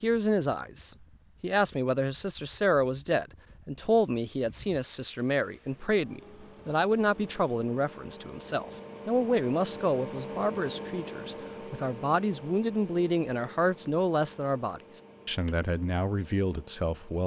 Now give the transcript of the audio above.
tears in his eyes. He asked me whether his sister Sarah was dead, and told me he had seen his sister Mary, and prayed me that I would not be troubled in reference to himself. No way we must go with those barbarous creatures, with our bodies wounded and bleeding, and our hearts no less than our bodies. That had now revealed itself well